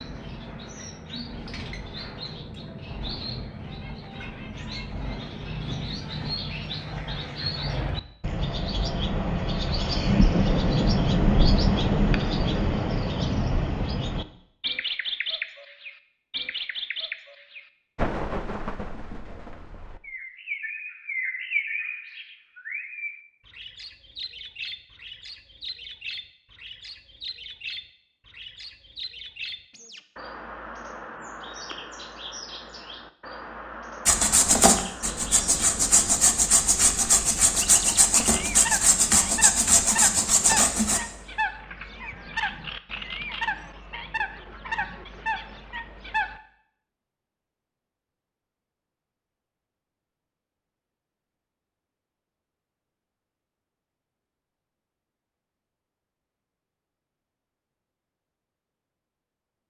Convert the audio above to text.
(no speech)